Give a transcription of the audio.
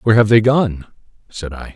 "Where have they gone?" said I.